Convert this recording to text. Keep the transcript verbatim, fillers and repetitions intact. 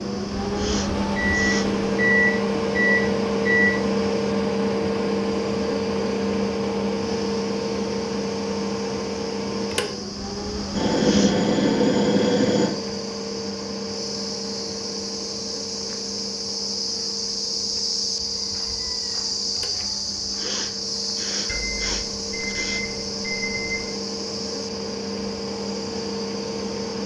(no speech)